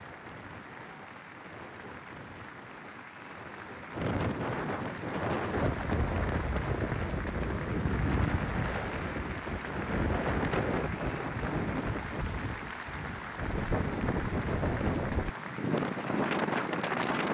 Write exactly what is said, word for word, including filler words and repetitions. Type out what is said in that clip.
(no speech)